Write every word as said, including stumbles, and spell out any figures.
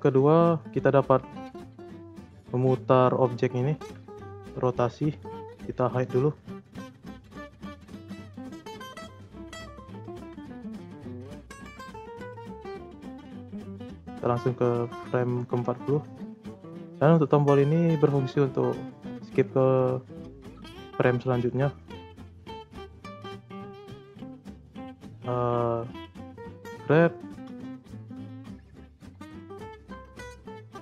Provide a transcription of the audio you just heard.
kedua kita dapat memutar objek ini, rotasi. Kita hide dulu. Kita langsung ke frame ke empat puluh. Dan untuk tombol ini berfungsi untuk skip ke frame selanjutnya. Uh, grab